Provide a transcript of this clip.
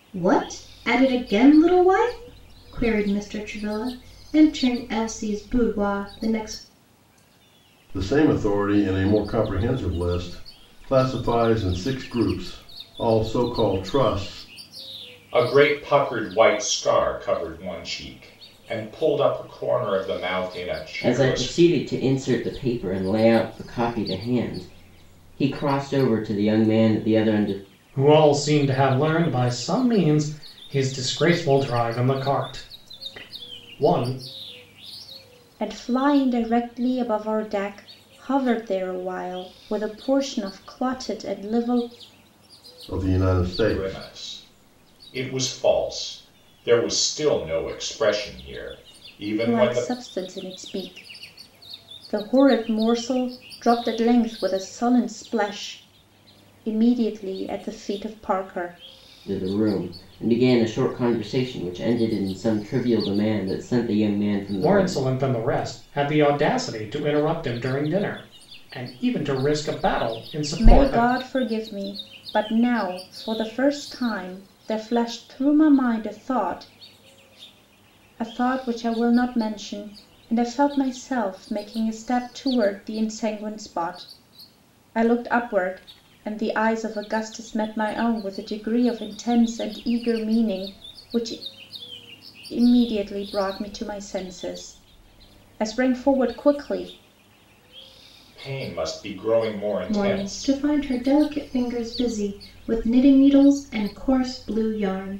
"What, at it again, little wife?" queried Mr. Travilla, entering Elsie's boudoir the next. The same authority in a more comprehensive list classifies in 6 groups, all so-called trusts. A great puckered white scar covered one cheek, and pulled up a corner of the mouth in a cheerless... As I proceeded to insert the paper and lay out the copy to hand, he crossed over to the young man at the other end of... who all seemed to have learned by some means his disgraceful drive in the cart. 1. And flying directly above our deck, hovered there a while, with a portion of clotted and livid... of the United States. Grimace. It was false. There was still no expression here, even when the... substance in its beak. The horrid morsel dropped at length with a sullen splash, immediately at the feet of Parker. ...to the room, and began a short conversation which ended in some trivial demand that sent the young man from the more room. Insolent than the rest, had the audacity to interrupt him during dinner, and even to risk a battle in support of... May God forgive me, but now, for the first time, there flashed through my mind a thought which I will not mention, and I felt myself making a step toward the ensanguined spot. I looked upward, and the eyes of Augustus met my own with a degree of intense and eager meaning which immediately brought me to my senses. I sprang forward quickly. Pain must be growing more intense. To find her delicate fingers busy with knitting needles and coarse blue yarn.